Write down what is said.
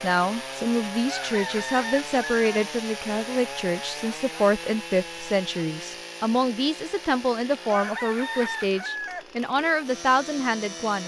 Now, some of these churches have been separated from the Catholic Church since the 4th and 5th centuries. Among these is a temple in the form of a roofless stage in honor of the thousand-handed Kwan.